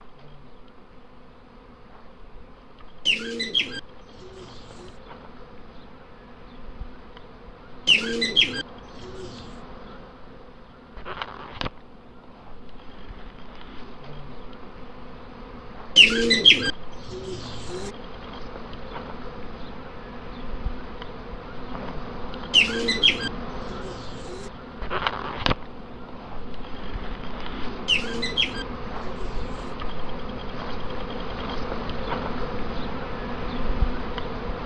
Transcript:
(no speech)